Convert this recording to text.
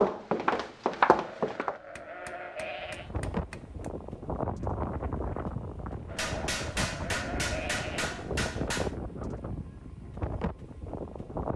(no speech)